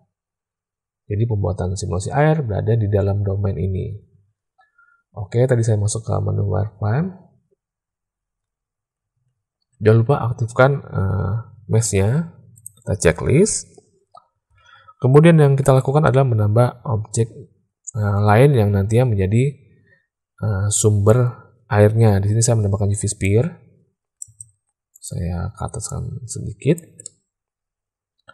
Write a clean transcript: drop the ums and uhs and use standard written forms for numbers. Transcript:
Jadi pembuatan simulasi air berada di dalam domain ini. Oke, tadi saya masuk ke menu wireframe. Jangan lupa aktifkan mesh-nya. Kita checklist. Kemudian yang kita lakukan adalah menambah objek lain yang nantinya menjadi sumber airnya. Di sini saya menambahkan UV sphere. Saya ke ataskan sedikit.